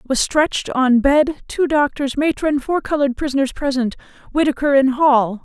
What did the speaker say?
Was stretched on bed, 2 doctors, matron, 4 colored prisoners present, Whitaker in hall.